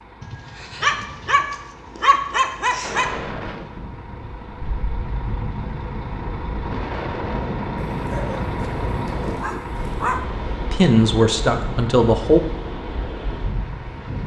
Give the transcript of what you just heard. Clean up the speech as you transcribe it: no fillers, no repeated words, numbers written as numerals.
Pins were stuck until the whole